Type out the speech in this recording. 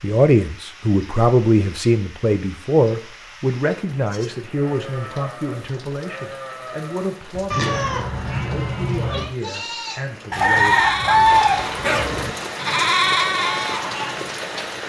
The audience, who would probably have seen the play before, would recognize that here was an impromptu interpolation and would applaud the actor both for the idea and for the way it was